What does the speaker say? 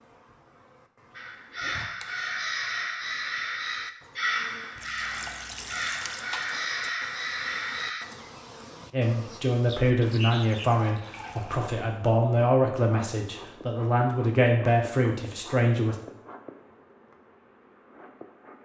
During the period of the 9-year famine, a prophet had borne the oracular message that the land would again bear fruit if a stranger was